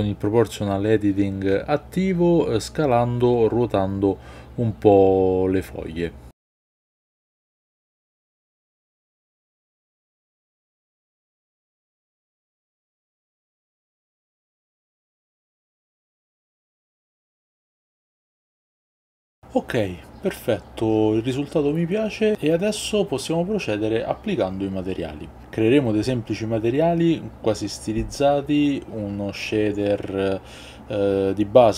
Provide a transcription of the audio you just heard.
il proportional editing attivo, scalando, ruotando un po' le foglie. Ok, perfetto, il risultato mi piace e adesso possiamo procedere applicando i materiali. Creeremo dei semplici materiali quasi stilizzati, uno shader di base